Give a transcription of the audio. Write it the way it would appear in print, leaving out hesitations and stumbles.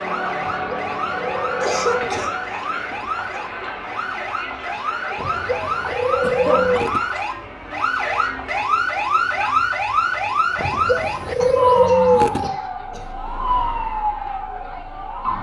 (no speech)